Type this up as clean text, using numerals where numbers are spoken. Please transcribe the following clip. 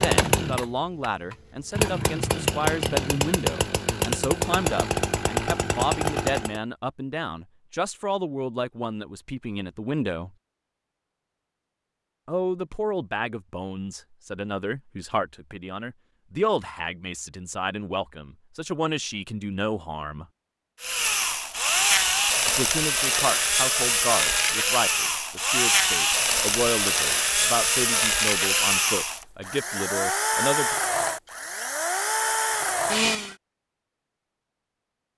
Then he got a long ladder and set it up against the squire's bedroom window, and so climbed up and kept bobbing the dead man up and down, just for all the world like one that was peeping in at the window. "Oh, the poor old bag of bones," said another, whose heart took pity on her. "The old hag may sit inside and welcome. Such a one as she can do no harm." A platoon of Descartes' household guards, with rifles, the spear of state, a royal litter, about 30 deep nobles on foot, a gift litter, another...